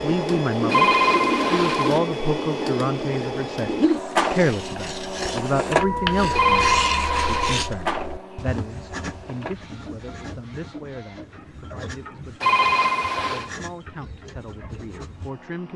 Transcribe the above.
Leave me my mother. She was of all the Poco Durantes of her sex, careless about it, as about everything else is concerned. That is, indifferent whether it was done this way or that, provided it was good for the small account to settle with the reader before Trim